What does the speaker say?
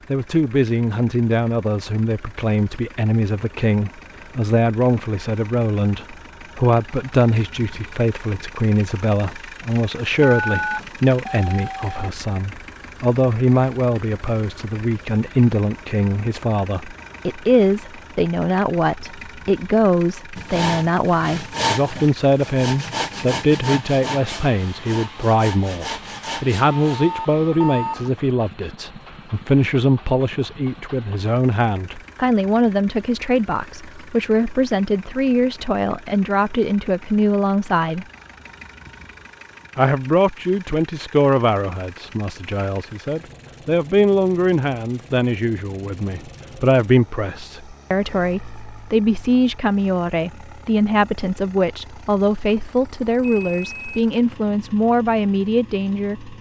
They were too busy in hunting down others whom they proclaimed to be enemies of the king, as they had wrongfully said of Roland, who had but done his duty faithfully to Queen Isabella, and was assuredly no enemy of her son, although he might well be opposed to the weak and indolent king, his father. It is, they know not what. It goes, they know not why. It was often said of him that did he take less pains he would thrive more, but he handles each bow that he makes as if he loved it, and finishes and polishes each with his own hand. Finally, one of them took his trade box, which represented 3 years' toil, and dropped it into a canoe alongside. "I have brought you 20 score of arrowheads, Master Giles," he said. "They have been longer in hand than is usual with me, but I have been pressed." Territory, they besieged Camaiore, the inhabitants of which, although faithful to their rulers, being influenced more by immediate danger